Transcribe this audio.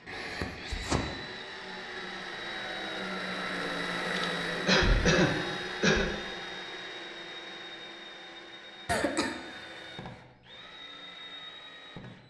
(no speech)